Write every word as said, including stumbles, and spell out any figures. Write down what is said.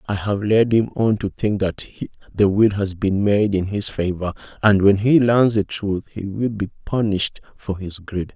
I have led him on to think that he, the will has been made in his favor, and when he learns the truth, he will be punished for his greed.